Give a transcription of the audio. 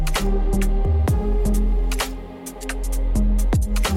(no speech)